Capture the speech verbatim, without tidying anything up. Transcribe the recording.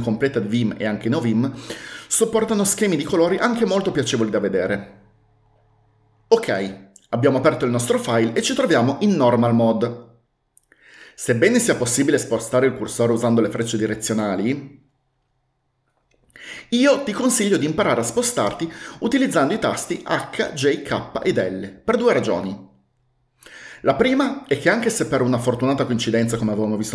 Completed Vim e anche NoVim, supportano schemi di colori anche molto piacevoli da vedere. Ok, abbiamo aperto il nostro file e ci troviamo in Normal Mode. Sebbene sia possibile spostare il cursore usando le frecce direzionali, io ti consiglio di imparare a spostarti utilizzando i tasti H, J, K ed L, per due ragioni. La prima è che anche se per una fortunata coincidenza, come avevamo visto